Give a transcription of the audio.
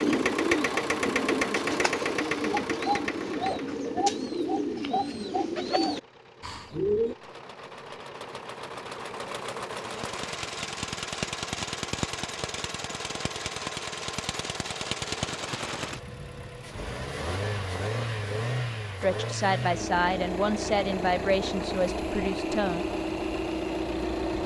Stretched side by side and one set in vibration so as to produce tone.